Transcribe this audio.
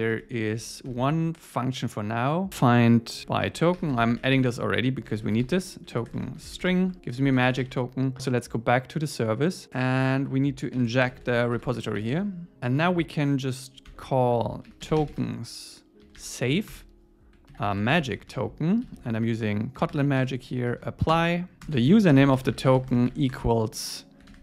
There is one function for now, find by token. I'm adding this already because we need this. Token string gives me a magic token. So let's go back to the service and we need to inject the repository here. And now we can just call tokens save a magic token. And I'm using Kotlin magic here, apply. The username of the token equals